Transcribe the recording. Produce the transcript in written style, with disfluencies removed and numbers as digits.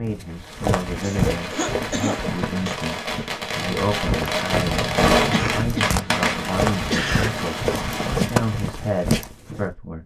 Meeting for the villager after the instant he opened his eyes, finding himself lying in a circle, down his head, earthward.